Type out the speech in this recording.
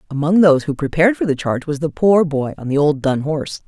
Among those who prepared for the charge was the poor boy on the old dun horse.